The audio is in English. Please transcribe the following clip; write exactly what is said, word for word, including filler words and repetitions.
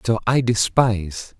So I despise